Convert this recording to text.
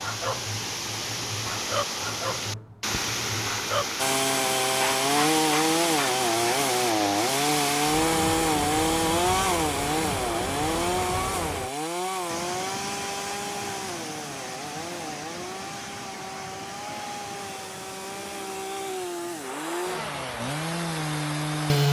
(no speech)